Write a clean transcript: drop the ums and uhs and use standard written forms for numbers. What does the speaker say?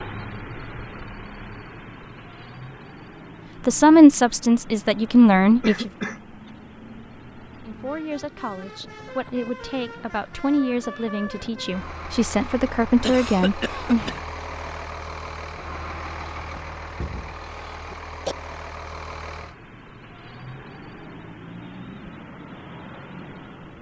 The sum and substance is that you can learn, if you in 4 years at college, what it would take about 20 years of living to teach you. She sent for the carpenter again.